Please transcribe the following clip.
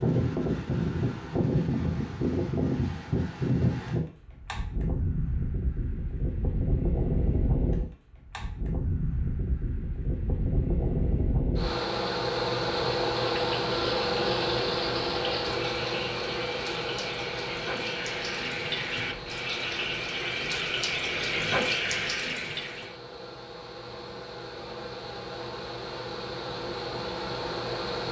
(no speech)